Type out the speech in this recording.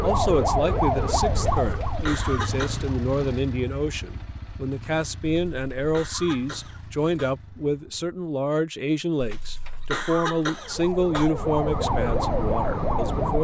Also, it's likely that a sixth current used to exist in the northern Indian Ocean when the Caspian and Aral Seas joined up with certain large Asian lakes to form a single uniform expanse of water before